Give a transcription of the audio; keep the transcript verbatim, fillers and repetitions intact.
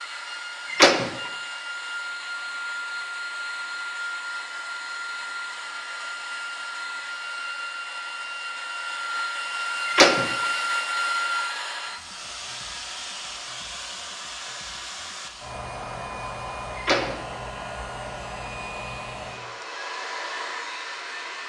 (no speech)